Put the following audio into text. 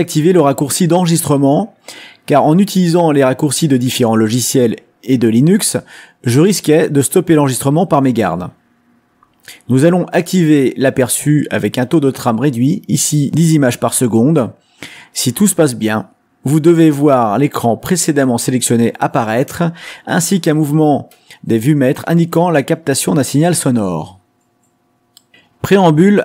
activer le raccourci d'enregistrement, car en utilisant les raccourcis de différents logiciels et de Linux, je risquais de stopper l'enregistrement par mégarde. Nous allons activer l'aperçu avec un taux de trame réduit, ici 10 images par seconde. Si tout se passe bien, vous devez voir l'écran précédemment sélectionné apparaître, ainsi qu'un mouvement des vues-mètres indiquant la captation d'un signal sonore. Préambule